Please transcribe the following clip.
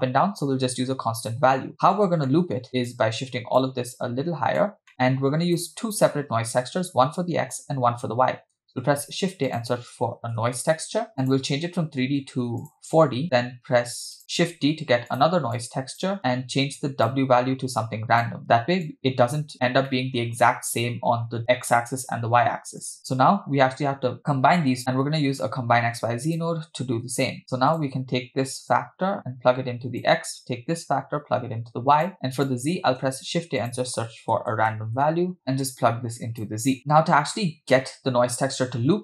and down. So we'll just use a constant value. How we're going to loop it is by shifting all of this a little higher. And we're going to use 2 separate noise textures, one for the X and one for the Y. We'll press Shift A and search for a noise texture, and we'll change it from 3D to 4D. Then press Shift D to get another noise texture and change the W value to something random. That way it doesn't end up being the exact same on the X axis and the Y axis. So now we actually have to combine these, and we're going to use a combine XYZ node to do the same. So now we can take this factor and plug it into the X, take this factor, plug it into the Y, and for the Z, I'll press Shift A and just search for a random value and just plug this into the Z. Now to actually get the noise texture to loop,